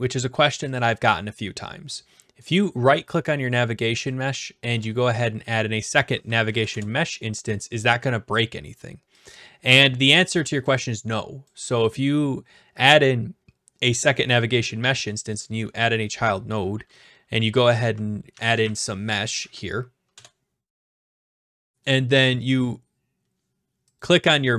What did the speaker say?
which is a question that I've gotten a few times. If you right click on your navigation mesh and you go ahead and add in a second navigation mesh instance, is that going to break anything? And the answer to your question is no. So if you add in a second navigation mesh instance and you add in a child node and you go ahead and add in some mesh here, and then you click on your